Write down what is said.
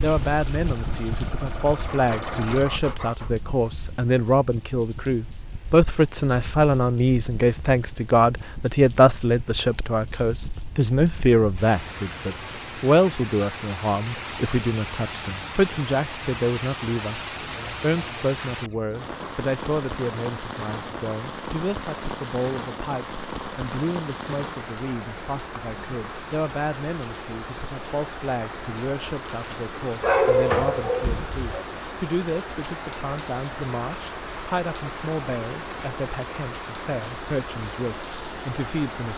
There are bad men on the seas who put up false flags to lure ships out of their course, and then rob and kill the crew. Both Fritz and I fell on our knees and gave thanks to God that he had thus led the ship to our coast. "There's no fear of that," said Fritz. "Whales will do us no harm if we do not touch them." Fritz and Jack said they would not leave us. Ernst spoke not a word, but I saw that he had made up his mind to go. To this I took the bowl of the pipe, and blew in the smoke of the weed as fast as I could. There are bad men on the seas who put up false flags to lure ships out of their course, and then rob and kill the crew. To do this, we took the plant down to the marsh, tied up in small bales, as they pack hemp for sale, to Urchin's wrists, and to feed from a